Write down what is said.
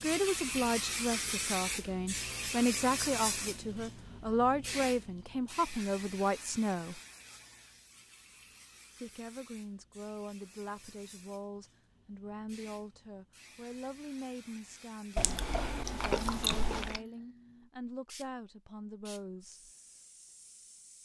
Gerda was obliged to rest herself again, when exactly opposite to her a large raven came hopping over the white snow. Thick evergreens grow on the dilapidated walls, and round the altar, where a lovely maiden is standing, bends over the railing and looks out upon the rows.